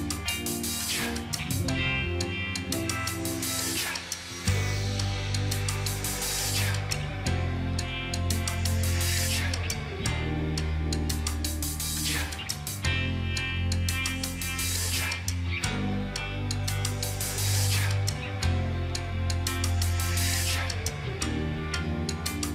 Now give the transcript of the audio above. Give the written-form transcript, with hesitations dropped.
(no speech)